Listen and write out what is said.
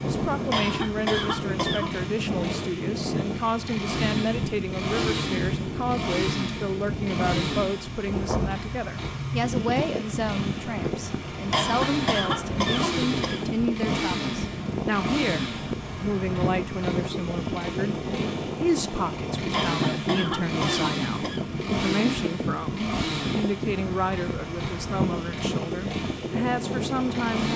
This proclamation rendered Mr. Inspector additionally studious, and caused him to stand meditating on river stairs and causeways, and to go lurking about in boats, putting this and that together. He has a way of his own with tramps, and seldom fails to induce them to continue their travels. Now here," moving the light to another similar placard, "his pockets was found being turned inside out. Information from," indicating Riderhood with his thumb over his shoulder, "has for some time